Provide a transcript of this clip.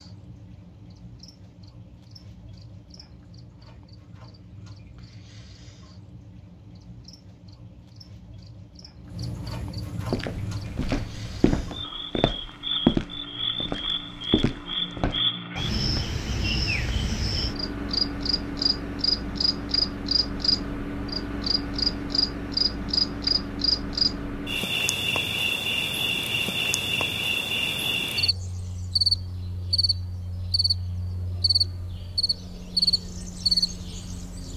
(no speech)